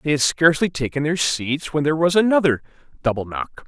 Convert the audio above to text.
They had scarcely taken their seats when there was another double knock.